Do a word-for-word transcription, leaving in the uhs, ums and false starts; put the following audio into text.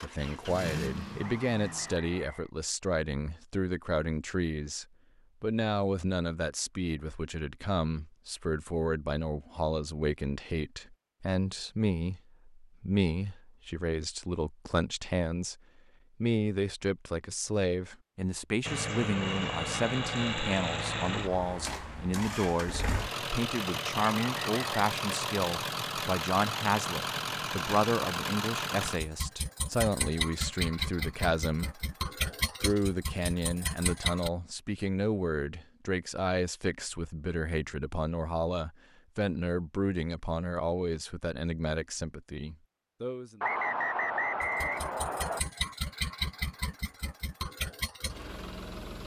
The thing quieted. It began its steady, effortless striding through the crowding trees, but now with none of that speed with which it had come, spurred forward by Norhala's awakened hate. And me, me, she raised little clenched hands, me they stripped like a slave. In the spacious living room are seventeen panels on the walls and in the doors, painted with charming, old-fashioned skill by John Hazlitt, the brother of the English essayist. Silently we streamed through the chasm, through the canyon and the tunnel, speaking no word, Drake's eyes fixed with bitter hatred upon Norhala, Ventnor brooding upon her always with that enigmatic sympathy. Those in the